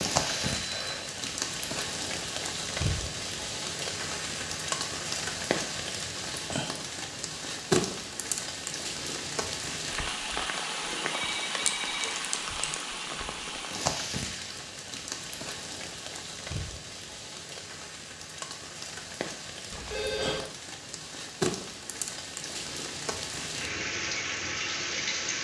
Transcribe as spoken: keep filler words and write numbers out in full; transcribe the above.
(no speech)